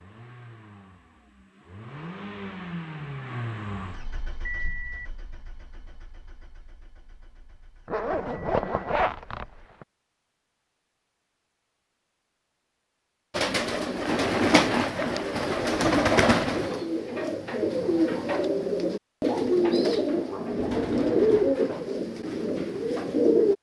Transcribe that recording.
(no speech)